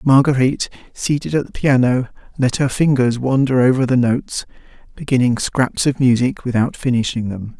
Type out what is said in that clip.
Marguerite, seated at the piano, let her fingers wander over the notes, beginning scraps of music without finishing them.